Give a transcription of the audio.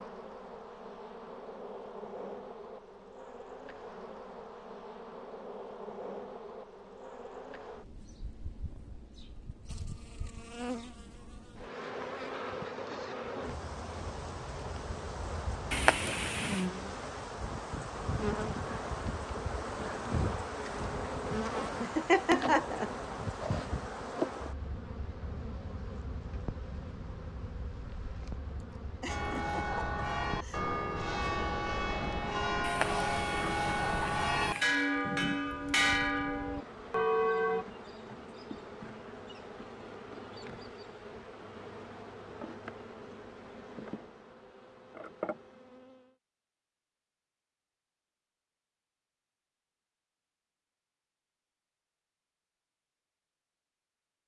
(no speech)